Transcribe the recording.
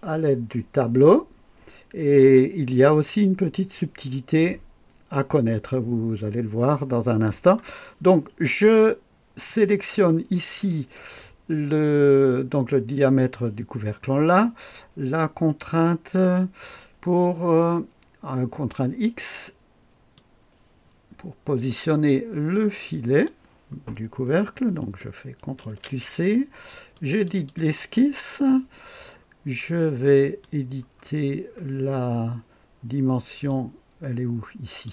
à l'aide du tableau. Et il y a aussi une petite subtilité à connaître, vous allez le voir dans un instant. Donc je sélectionne ici le diamètre du couvercle là, la contrainte pour contrainte X pour positionner le filet du couvercle. Donc je fais CTRL+C, j'édite l'esquisse, je vais éditer la dimension, elle est où? Ici.